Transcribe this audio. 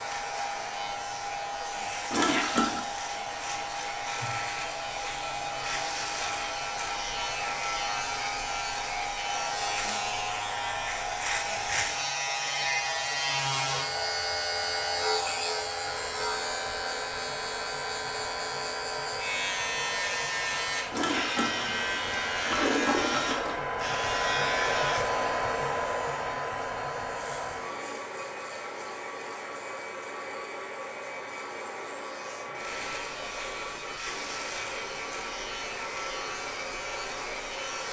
(no speech)